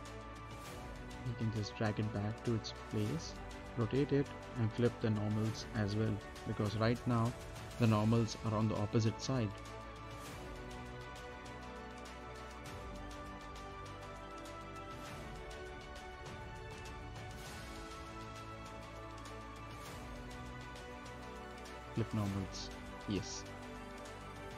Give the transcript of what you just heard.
You can just drag it back to its place, rotate it and flip the normals as well, because right now the normals are on the opposite side. Flip normals, yes.